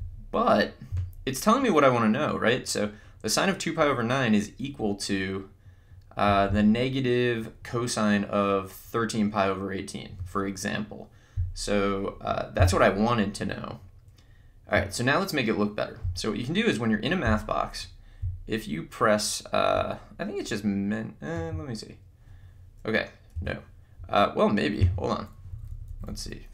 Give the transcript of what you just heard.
but it's telling me what I want to know, right? So the sine of 2 pi over 9 is equal to the negative cosine of 13 pi over 18, for example. So that's what I wanted to know. All right, so now let's make it look better. So what you can do is when you're in a math box, if you press, I think it's just meant, let me see. Okay, no. Well, maybe, hold on. Let's see.